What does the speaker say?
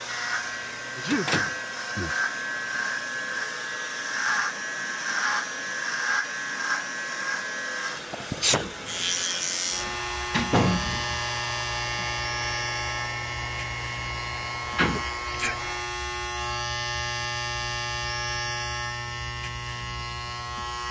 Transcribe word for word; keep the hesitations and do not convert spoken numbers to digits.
Shoot.